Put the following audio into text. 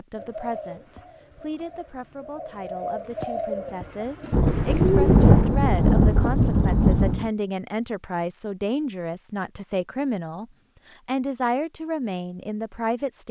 of the present, pleaded the preferable title of the two princesses, expressed her dread of the consequences attending an enterprise so dangerous, not to say criminal, and desired to remain in the private state